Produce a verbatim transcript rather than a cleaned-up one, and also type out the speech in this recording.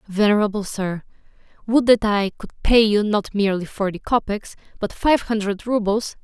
"Venerable sir, would that I could pay you not merely forty kopecks, but five hundred rubles